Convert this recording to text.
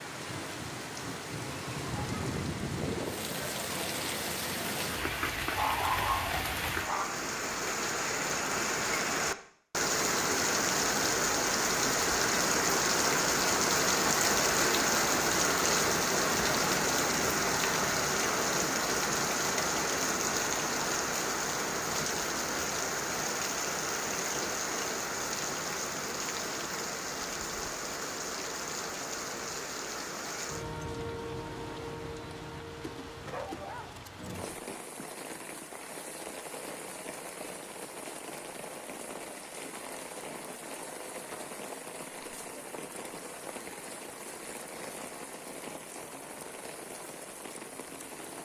(no speech)